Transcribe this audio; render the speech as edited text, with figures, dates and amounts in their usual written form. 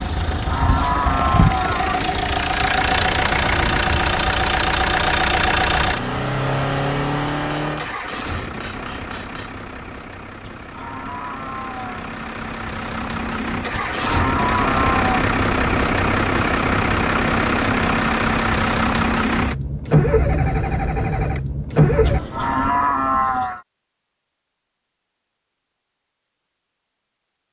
(no speech)